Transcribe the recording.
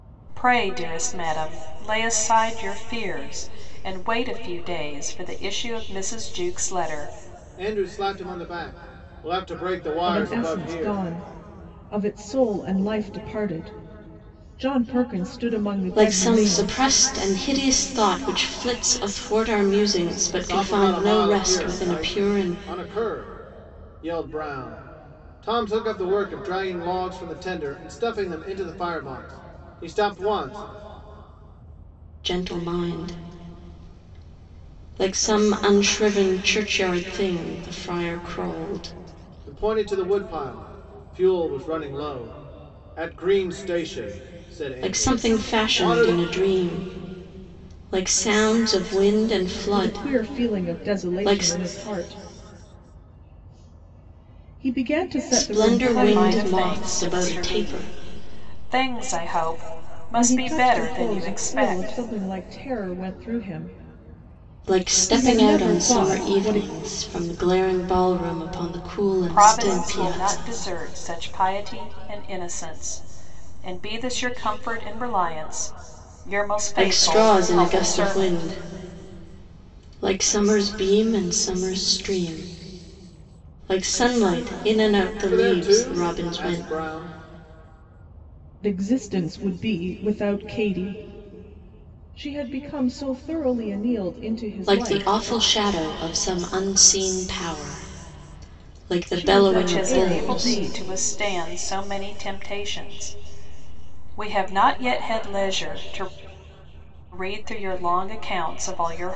Pray, dearest madam, lay aside your fears, and wait a few days for the issue of Mrs. Jewkes's letter. Andrews slapped him on the back. We'll have to break the wires above here. Of an essence gone, of its soul and life departed. John Perkins stood among the like some suppressed and hideous thought which flits athwart our musings, but can find no rest within a pure and... On a curve, yelled Brown. Tom took up the work of dragging logs from the tender and stuffing them into the firebox. He stopped once. Gentle mind. Like some unshriven churchyard thing, the friar crawled. And pointed to the woodpile. Fuel was running low. At Green Station, said Andrews. Like something fashioned in a dream. Like sounds of wind and flood. With a queer feeling of desolation in his heart. He began to set splendor-winged moths about a taper. Things, I hope, must be better than you'd expect. Something like terror went through him. Like stepping out on summer evenings from the glaring ballroom upon the cool and still piazza. Providence will not desert such piety and innocence, and be this your comfort and reliance, your most faithful. Like straws in a gust of wind, like summer's beam and summer's stream, like sunlight in and out the leaves the robins went. Existence would be without Katie. She had become so thoroughly annealed into his life. Like the awful shadow of some unseen power. Like the bellowing which has enabled me to withstand so many temptations. We have not yet had leisure to read through your long accounts of all your